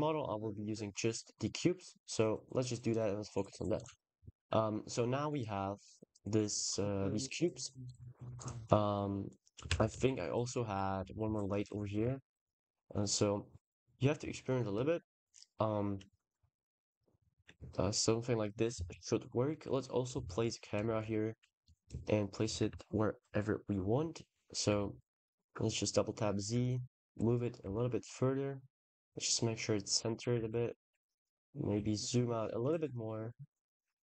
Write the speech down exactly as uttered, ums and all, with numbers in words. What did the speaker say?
model, I will be using just the cubes. So let's just do that and let's focus on that. Um, so now we have this uh, these cubes. Um, I think I also had one more light over here. Uh, so you have to experiment a little bit. Um, uh, something like this should work. Let's also place a camera here and place it wherever we want. So let's just double tap Z, move it a little bit further. Let's just make sure it's centered a bit. Maybe zoom out a little bit more.